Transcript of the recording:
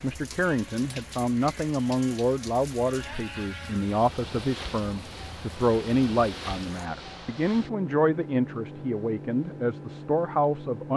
Mr. Carrington had found nothing among Lord Loudwater's papers in the office of his firm to throw any light on the matter. Beginning to enjoy the interest he awakened as the storehouse of